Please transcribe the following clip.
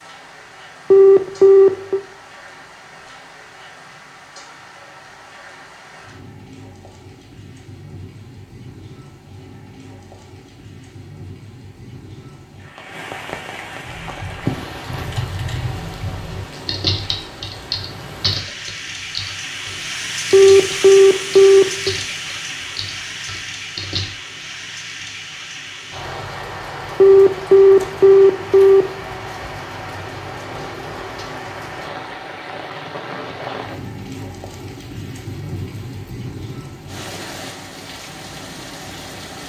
(no speech)